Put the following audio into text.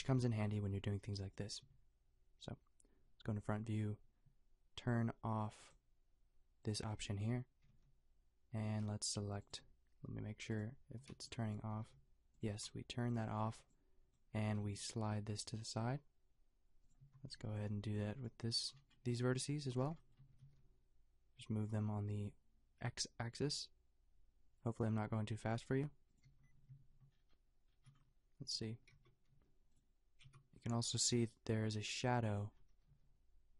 comes in handy when you're doing things like this. So let's go into front view, turn off this option here, and let's select, let me make sure if it's turning off. Yes, we turn that off and we slide this to the side. Let's go ahead and do that with these vertices as well. Just move them on the x-axis. Hopefully I'm not going too fast for you. Let's see. You can also see there is a shadow